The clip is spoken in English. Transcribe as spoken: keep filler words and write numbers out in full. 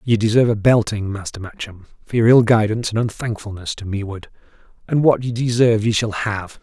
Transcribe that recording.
Ye deserve a belting, Master Matcham, for your ill guidance and unthankfulness to meward, and what ye deserve ye shall have.